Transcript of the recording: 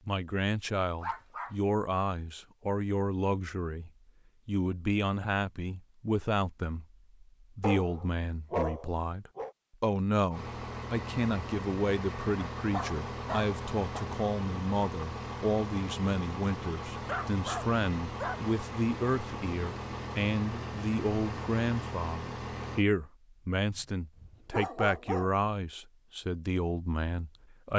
My grandchild, your eyes are your luxury. You would be unhappy without them," the old man replied. "Oh no, I cannot give away the pretty creature I have taught to call me mother all these many winters." His friend with the earth ear and the old grandfather. "Here, Manstin, take back your eyes," said the old man.